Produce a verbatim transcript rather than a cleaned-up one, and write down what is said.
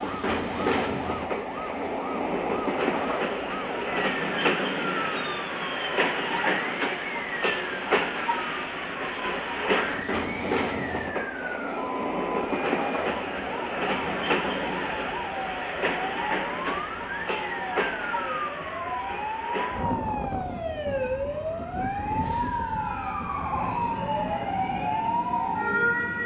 (no speech)